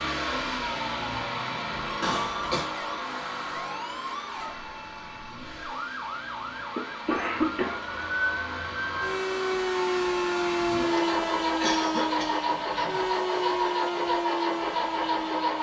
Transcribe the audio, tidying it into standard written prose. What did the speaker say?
(no speech)